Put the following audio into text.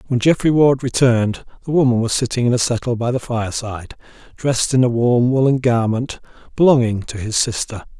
When Geoffrey Ward returned, the woman was sitting in a settle by the fireside, dressed in a warm woolen garment belonging to his sister.